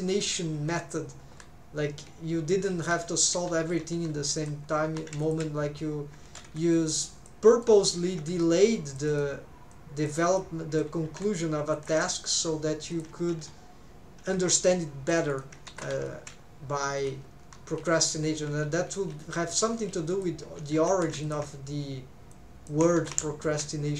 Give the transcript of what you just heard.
destination method. Like you didn't have to solve everything in the same moment. Like you purposely delayed the development, the conclusion of a task, so that you could understand it better by procrastination. And that would have something to do with the origin of the word procrastination.